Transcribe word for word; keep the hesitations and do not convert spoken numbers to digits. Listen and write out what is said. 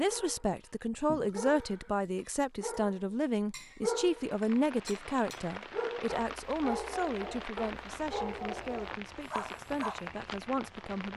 In this respect, the control exerted by the accepted standard of living is chiefly of a negative character. It acts almost solely to prevent recession from the scale of conspicuous expenditure that has once become habitual.